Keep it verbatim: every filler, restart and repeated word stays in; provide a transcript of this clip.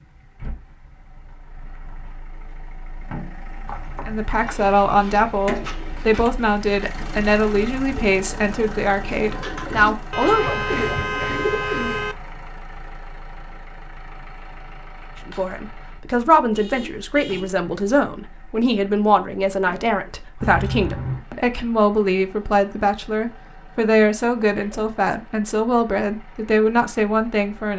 and the pack saddle on Dapple. They both mounted, and at a leisurely pace entered the arcade. Now, a little for him, because Robin's adventures greatly resembled his own, when he had been wandering as a knight-errant, without a kingdom. I can well believe, replied the bachelor, for they are so good and so fat, and so well bred, that they would not say one thing for another.